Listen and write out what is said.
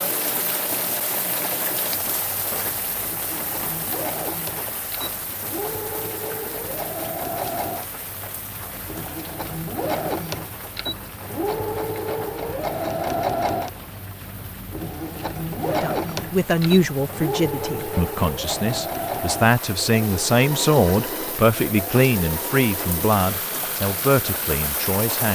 With unusual frigidity. Of consciousness was that of seeing the same sword, perfectly clean and free from blood, held vertically in Troy's hand.